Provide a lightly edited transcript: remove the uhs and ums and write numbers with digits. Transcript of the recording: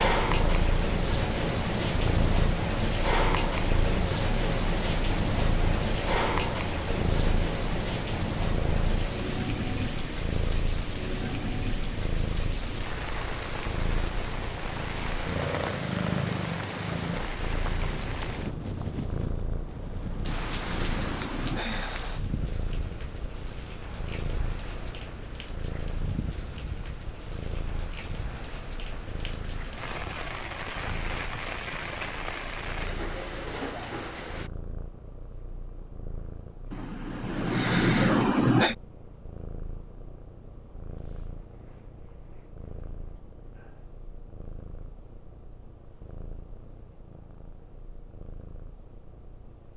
(no speech)